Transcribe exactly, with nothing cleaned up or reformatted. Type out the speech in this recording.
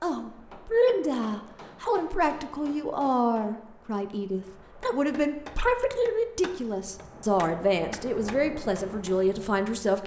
"Oh, Linda, how impractical you are!" cried Edith. "That would have been perfectly ridiculous." As Czar advanced, it was very pleasant for Julia to find herself